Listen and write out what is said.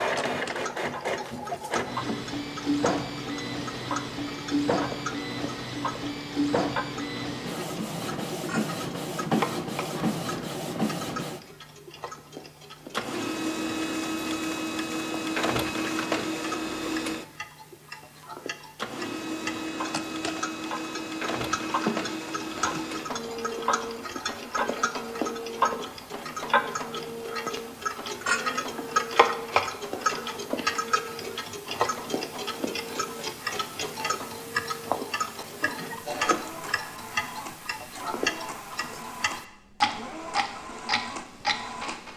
(no speech)